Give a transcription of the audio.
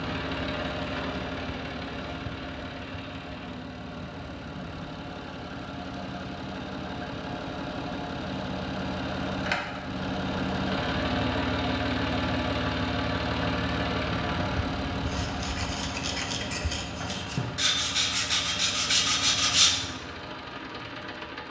(no speech)